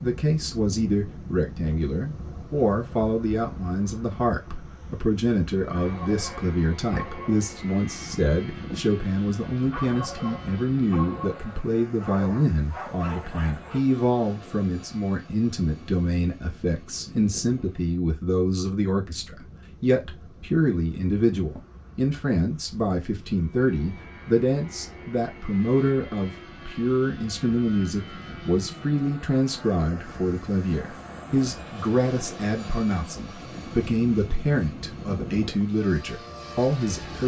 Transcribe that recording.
The case was either rectangular or followed the outlines of the harp, a progenitor of this clavier type. Liszt once said Chopin was the only pianist he ever knew that could play the violin on the piano. He evolved from its more intimate domain effects in sympathy with those of the orchestra, yet purely individual. In France, by 1530, the dance, that promoter of pure instrumental music, was freely transcribed for the clavier. His Gradus ad Parnassum became the parent of etude literature. All his